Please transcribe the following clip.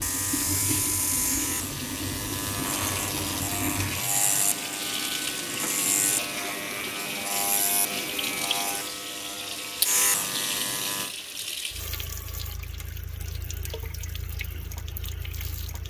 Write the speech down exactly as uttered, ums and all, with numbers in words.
(no speech)